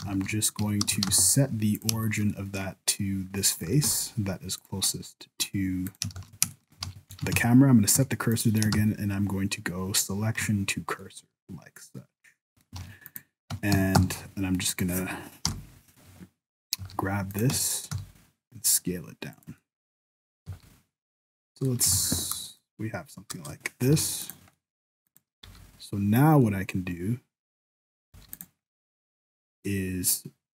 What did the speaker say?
I'm just going to set the origin of that to this face that is closest to the camera. I'm going to set the cursor there again, and I'm going to go selection to cursor like such. And I'm just going to grab this and scale it down. So we have something like this. So now what I can do is